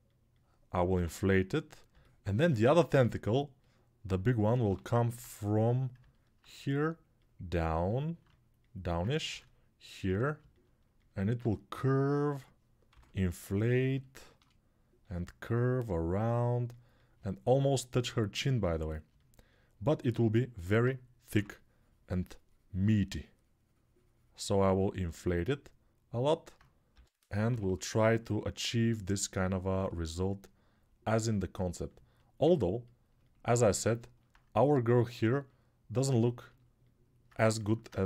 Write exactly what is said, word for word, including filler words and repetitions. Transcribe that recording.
I will inflate it. And then the other tentacle, the big one, will come from here down, downish, here. And it will curve, inflate, and curve around, and almost touch her chin, by the way. But it will be very thick and meaty. So I will inflate it a lot, and we'll try to achieve this kind of a result as in the concept. Although, as I said, our girl here doesn't look as good as